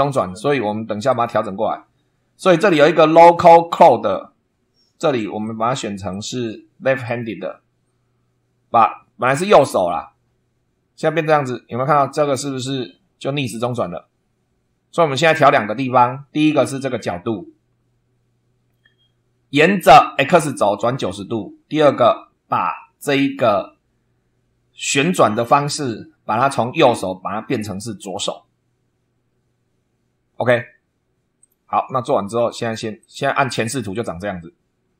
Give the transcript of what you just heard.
中转，所以我们等一下把它调整过来。所以这里有一个 local code， 这里我们把它选成是 left-handed 的，本来是右手啦，现在变这样子，有没有看到这个是不是就逆时钟转了？所以我们现在调2个地方，第一个是这个角度，沿着 X 轴转90度，第二个把这一个旋转的方式把它从右手把它变成是左手。OK， 好，那做完之后，现在按前视图就长这样子。